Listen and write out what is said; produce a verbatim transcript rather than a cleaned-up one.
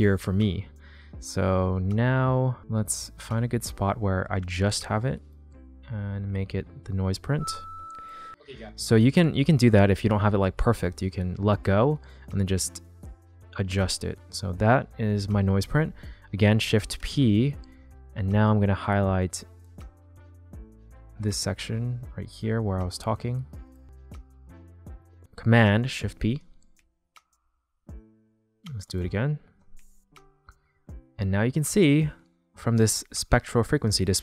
here for me. So now let's find a good spot where I just have it and make it the noise print. Okay, yeah. So you can you can do that if you don't have it like perfect. You can let go and then just adjust it. So that is my noise print. Again, Shift P, and now I'm going to highlight this section right here where I was talking. Command Shift P. Let's do it again. And now you can see from this spectral frequency dis